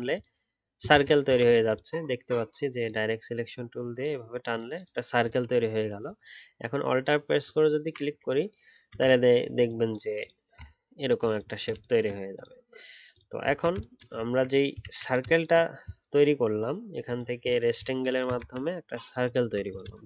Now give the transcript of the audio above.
টানলে সার্কেল তৈরি হয়ে যাচ্ছে। দেখতে পাচ্ছি যে ডাইরেক্ট সিলেকশন টুল দিয়ে এভাবে টানলে একটা সার্কেল তৈরি হয়ে গেল। এখন অল্টার প্রেস করে যদি ক্লিক করি তাহলে দেখবেন যে এরকম একটা শেপ তৈরি হয়ে যাবে। তো এখন আমরা যেই সার্কেলটা তৈরি করলাম এখান থেকে রেক্টেঙ্গেলের মাধ্যমে একটা সার্কেল তৈরি করলাম।